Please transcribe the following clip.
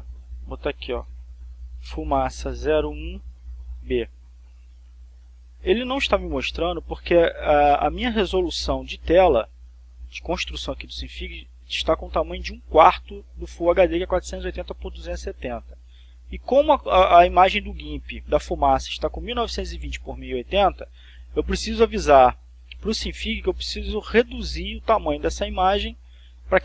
Vou botar aqui, ó, fumaça 01B. Ele não está me mostrando porque a minha resolução de tela, de construção aqui do Synfig, está com o tamanho de 1/4 do Full HD, que é 480 por 270. E como a imagem do GIMP da fumaça está com 1920 por 1080, eu preciso avisar para o Synfig que eu preciso reduzir o tamanho dessa imagem